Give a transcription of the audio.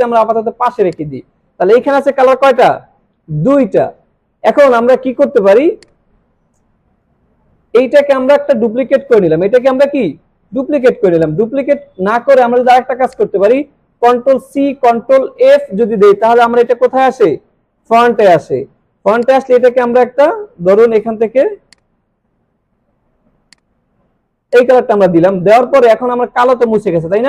আমরা আপাতত পাশে রেখে দিই। তাহলে এখানে আছে কালার কয়টা? 2টা। এখন আমরা কি করতে পারি, এইটাকে আমরা একটা ডুপ্লিকেট করে নিলাম, এটাকে আমরা কি ডুপ্লিকেট করে নিলাম। ডুপ্লিকেট না করে আমরা যদি আরেকটা কাজ করতে পারি, কন্ট্রোল সি কন্ট্রোল এফ যদি দেই, তাহলে আমরা এটা কোথায় আসে? ফন্টে আসে। ফন্টে আসলে এটাকে আমরা একটা ধরুন এখান থেকে এই কালারটা আমরা দিলাম। দেওয়ার পরে এখন আমরা কালো তো মুছে গেছে, তাই না?